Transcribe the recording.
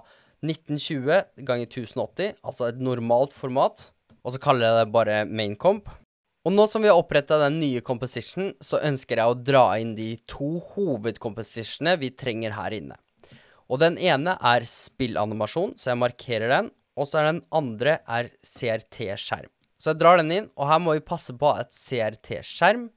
1920 ganger 1080, altså et normalt format, og så kaller jeg det bare main comp. Og nå som vi har opprettet den nye composition, så ønsker jeg å dra inn de 2 hovedcompositionene vi trenger her inne. Og den ene er spillanimasjon, så jeg markerer den, og så den andre er CRT-skjerm. Så jeg drar den inn, og her må vi passe på at CRT-skjerm